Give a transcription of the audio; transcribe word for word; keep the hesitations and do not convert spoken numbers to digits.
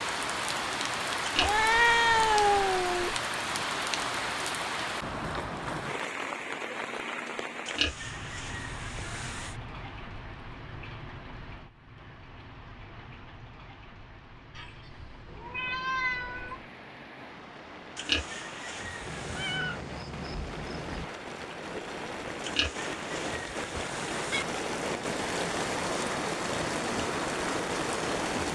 (no speech)